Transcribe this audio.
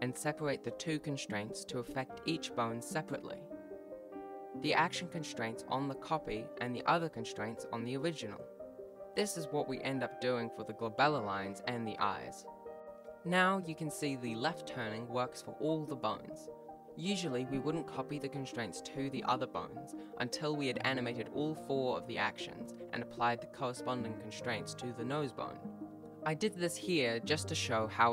and separate the two constraints to affect each bone separately. The action constraints on the copy and the other constraints on the original. This is what we end up doing for the glabellar lines and the eyes. Now you can see the left turning works for all the bones. Usually we wouldn't copy the constraints to the other bones until we had animated all 4 of the actions and applied the corresponding constraints to the nose bone. I did this here just to show how